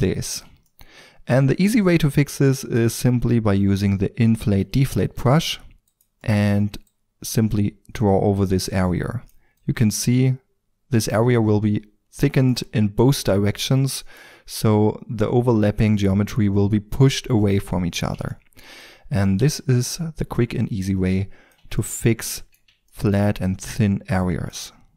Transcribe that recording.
this. And the easy way to fix this is simply by using the inflate deflate brush and simply draw over this area. You can see this area will be thickened in both directions, so the overlapping geometry will be pushed away from each other. And this is the quick and easy way to fix flat and thin areas.